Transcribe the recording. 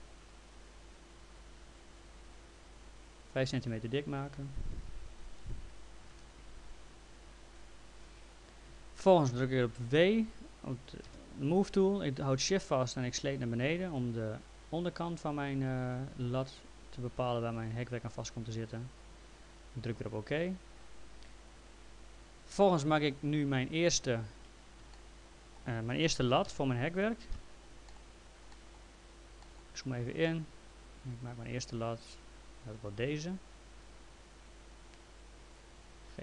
5 centimeter dik maken. Vervolgens druk ik op W op de Move tool. Ik houd Shift vast en ik sleep naar beneden om de onderkant van mijn lat te bepalen waar mijn hekwerk aan vast komt te zitten. Ik druk weer op OK. Vervolgens maak ik nu mijn eerste lat voor mijn hekwerk. Ik zoom even in. Ik maak mijn eerste lat. Dat wordt deze.